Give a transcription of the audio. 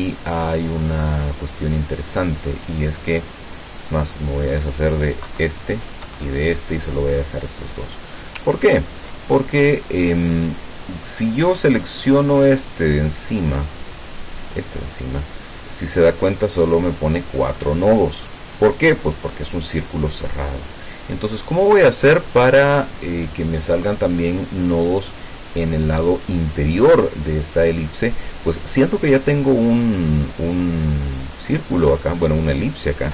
Y hay una cuestión interesante, y es que, es más, me voy a deshacer de este y de este y solo voy a dejar estos dos. ¿Por qué? Porque si yo selecciono este de encima, si se da cuenta solo me pone 4 nodos. ¿Por qué? Pues porque es un círculo cerrado. Entonces, ¿cómo voy a hacer para que me salgan también nodos en el lado interior de esta elipse? Pues siento que ya tengo un círculo acá, bueno, una elipse acá.